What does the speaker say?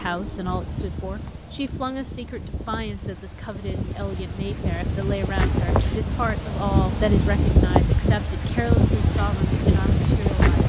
house and all it stood for. She flung a secret defiance at this coveted and elegant Mayfair that lay around her, this heart of all that is recognized, accepted, carelessly sovereign in our material life.